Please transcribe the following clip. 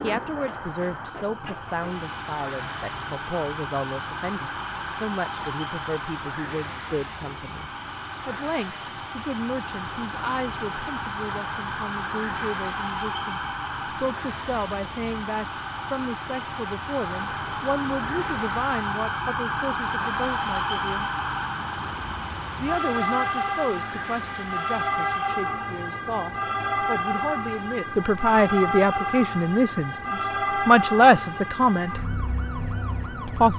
He afterwards preserved so profound a silence that Cropole was almost offended. So much did he prefer people who were good company. At length, the good merchant, whose eyes were pensively resting upon the blue gables in the distance, broke the spell by saying that, from the spectacle before them, one would little divine what other quarters of the boat might reveal. The other was not disposed to question the justice of Shakespeare's thought, but would hardly admit the propriety of the application in this instance, much less of the comment.